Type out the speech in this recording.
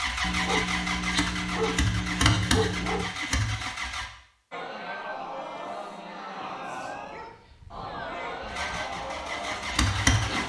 (no speech)